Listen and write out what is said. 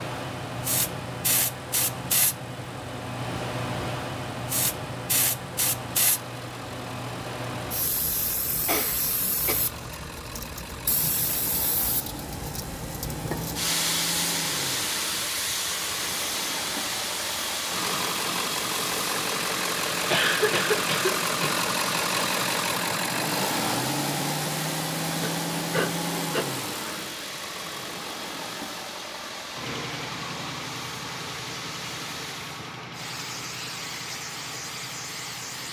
(no speech)